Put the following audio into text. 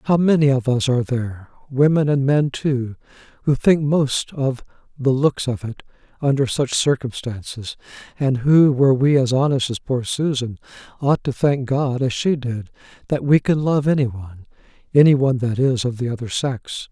How many of us are there, women and men too, who think most of the looks of it under such circumstances, and who, were we as honest as poor Susan, ought to thank God, as she did, that we can love anyone that is of the other sex.